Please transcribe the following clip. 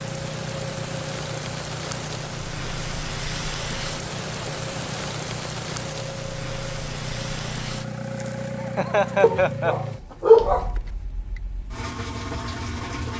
(no speech)